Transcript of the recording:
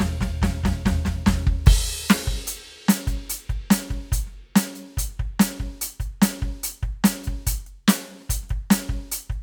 (no speech)